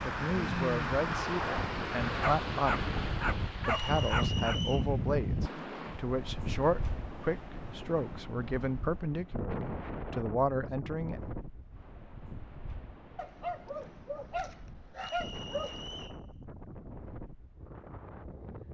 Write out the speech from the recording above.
The canoes were of red cedar and flat bottomed. The paddles had oval blades, to which short, quick strokes were given perpendicularly to the water entering